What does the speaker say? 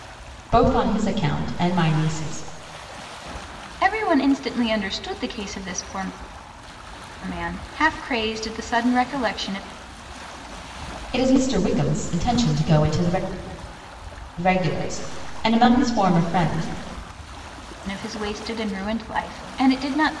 both on his account and my niece's. Everyone instantly understood the case of this poor man, half crazed at the sudden recollection of... It is Mr. Wickham's intention to go into the regulars, and among his former friends, of his wasted and ruined life, and it did not